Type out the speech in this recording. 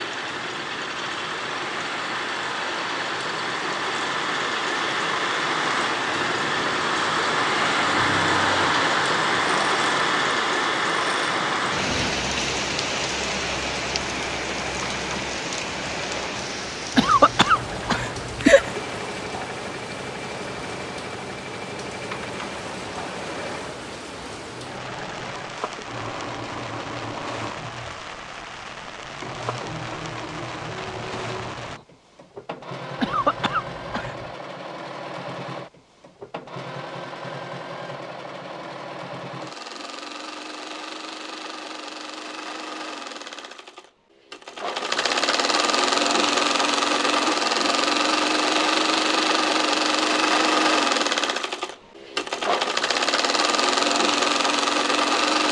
(no speech)